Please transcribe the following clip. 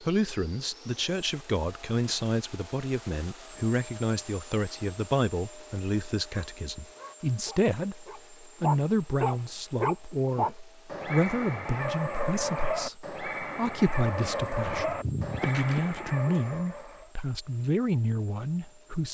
For Lutherans, the Church of God coincides with a body of men who recognize the authority of the Bible and Luther's Catechism. Instead, another brown slope, or rather a bulging precipice, occupied this depression, and in the afternoon passed very near one whose